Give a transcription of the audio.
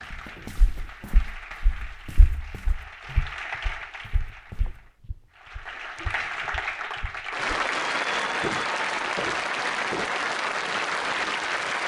(no speech)